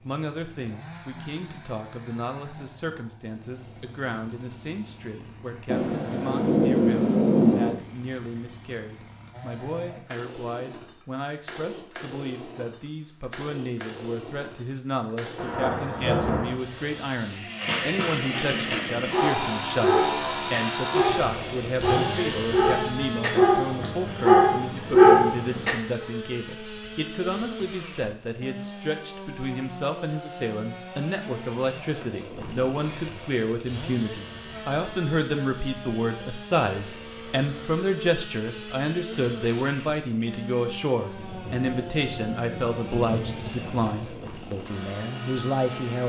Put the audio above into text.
Among other things, we came to talk of the Nautilus's circumstances aground in the same strait where Captain Dumont d'Urville had nearly miscarried. "My boy," I replied, when I expressed the belief that these Papuan natives were a threat to his Nautilus, the Captain answered me with great irony: "Anyone who touched it got a fearsome shock." And such a shock would have been fatal if Captain Nemo had thrown the full current from his equipment into this conducting cable. It could honestly be said that he had stretched between himself and his assailants a network of electricity that no one could clear with impunity. I often heard them repeat the word "aside," and from their gestures I understood they were inviting me to go ashore, an invitation I felt obliged to decline. Guilty man, whose life he held